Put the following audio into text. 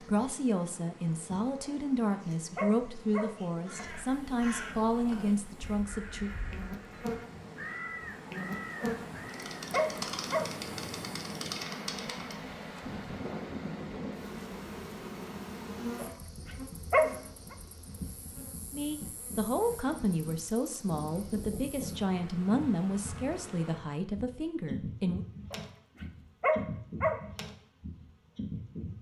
Graciosa, in solitude and darkness, groped through the forest, sometimes falling against the trunks of trees. The whole company were so small that the biggest giant among them was scarcely the height of a finger.